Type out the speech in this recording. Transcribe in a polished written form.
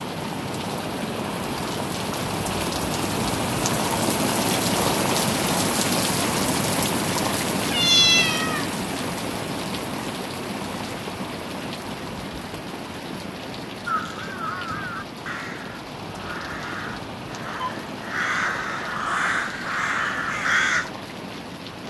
(no speech)